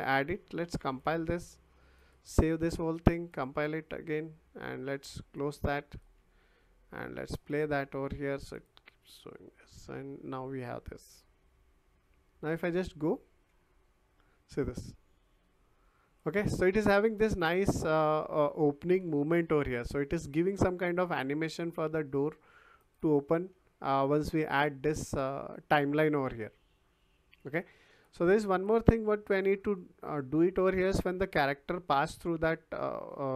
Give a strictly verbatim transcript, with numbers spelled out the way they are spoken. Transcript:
add it. Let's compile this, save this whole thing, compile it again, and let's close that, and let's play that over here. So it keeps showing this, and now we have this. Now if I just go, see this. Okay, so it is having this nice uh, uh, opening movement over here. So it is giving some kind of animation for the door to open uh, once we add this uh, timeline over here. Okay, so there is one more thing what we need to uh, do it over here is when the character pass through that uh, uh,